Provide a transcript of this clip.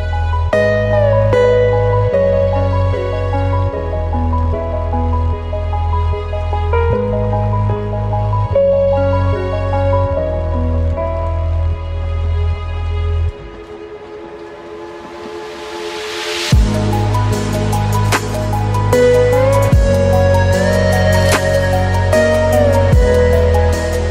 (no speech)